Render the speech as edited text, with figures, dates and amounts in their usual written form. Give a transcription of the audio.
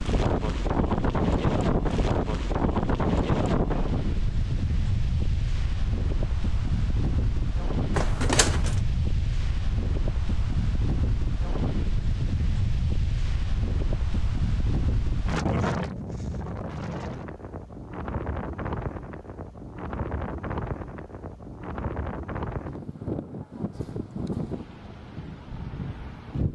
(no speech)